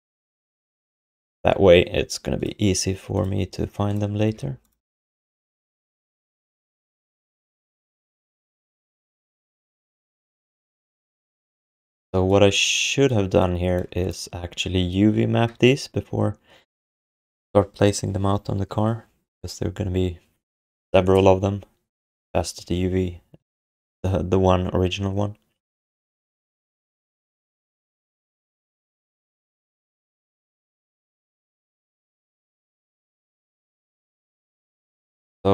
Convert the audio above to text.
That way it's going to be easy for me to find them later. So what I should have done here is actually UV map these before start placing them out on the car, because there are going to be several of them, past the UV, the one original one.